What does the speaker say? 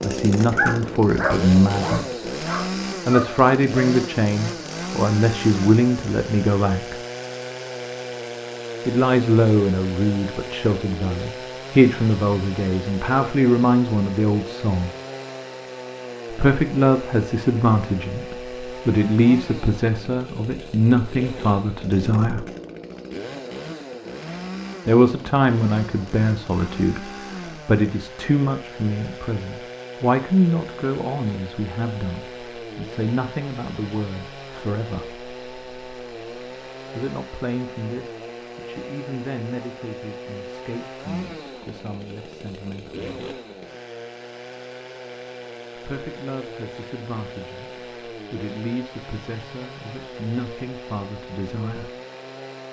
I see nothing for it but madness. Unless Friday bring the chain, or unless she's willing to let me go back. It lies low in a rude but sheltered valley, hid from the vulgar gaze, and powerfully reminds one of the old song. Perfect love has this advantage in it, that it leaves the possessor of it nothing farther to desire. There was a time when I could bear solitude, but it is too much for me at present. Why can we not go on as we have done, and say nothing about the word forever? Was it not plain from this that she even then meditated an escape from this to some less sentimental love? Perfect love has this advantage in it, that it leaves the possessor of it nothing farther to desire.